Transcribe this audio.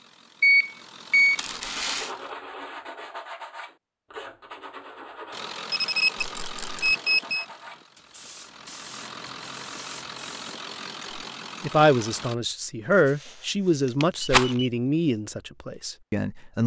If I was astonished to see her, she was as much so in meeting me in such a place.